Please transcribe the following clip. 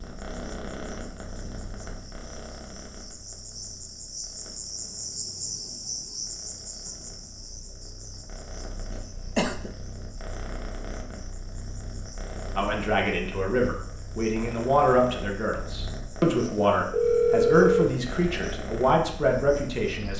And drag it into a river, wading in the water up to their girdles. With water has earned for these creatures a widespread reputation as